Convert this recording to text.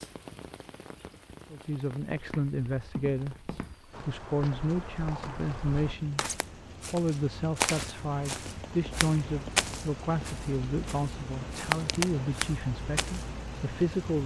Qualities of an excellent investigator, who scorns no chance of information, followed the self-satisfied, disjointed loquacity of the constable, brutality of the chief inspector, the physical